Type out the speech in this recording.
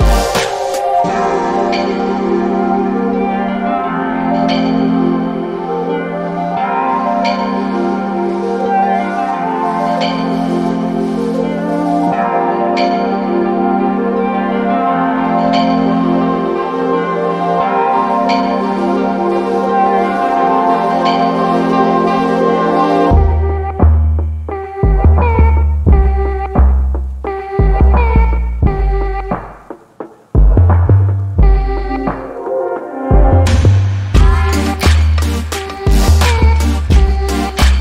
(no speech)